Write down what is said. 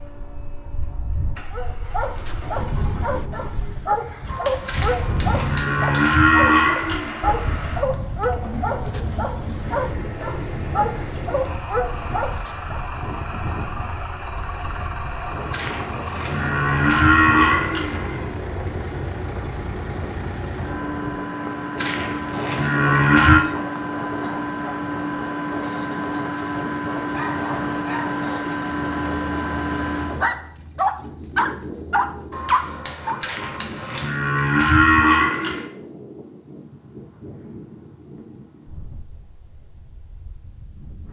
(no speech)